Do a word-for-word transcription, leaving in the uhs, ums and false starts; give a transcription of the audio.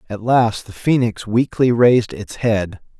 At last the phoenix weakly raised its head,